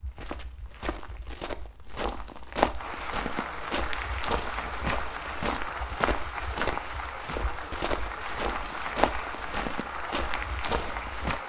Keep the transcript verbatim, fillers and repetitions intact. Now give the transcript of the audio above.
(no speech)